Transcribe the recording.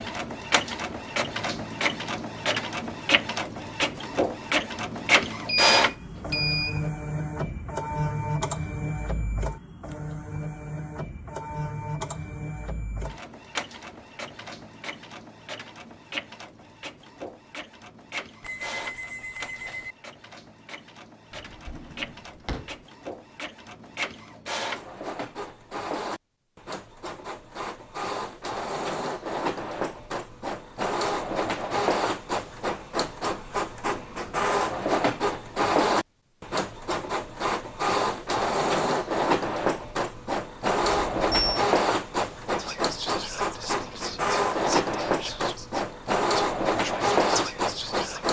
(no speech)